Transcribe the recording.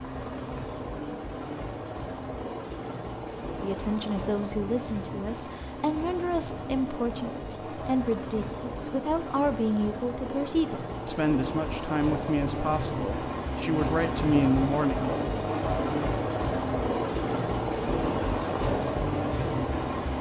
The attention of those who listen to us and render us importunate and ridiculous without our being able to perceive it. Spend as much time with me as possible. She would write to me in the morning.